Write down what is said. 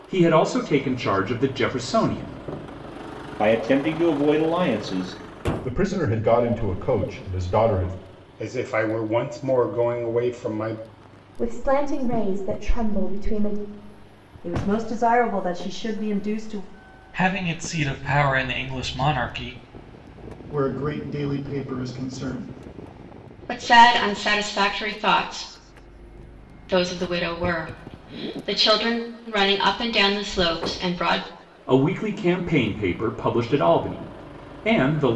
He had also taken charge of the Jeffersonian. By attempting to avoid alliances, the prisoner had got into a coach and his daughter had... As if I were once more going away from my... With slanting rays that trembled between the... It was most desirable that she should be induced to... Having its seat of power in the English monarchy, where a great daily paper is concerned. What sad, unsatisfactory thoughts those of the widow were. The children running up and down the slopes and broad... A weekly campaign paper published at Albany, and the